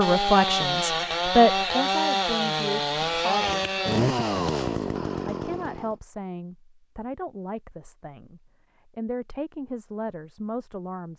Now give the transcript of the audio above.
reflections, but as I have been here to college for a while, I cannot help saying that I don't like this thing. In their taking his letters most alarms